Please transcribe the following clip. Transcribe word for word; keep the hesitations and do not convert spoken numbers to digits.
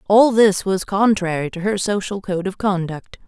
All this was contrary to her social code of conduct.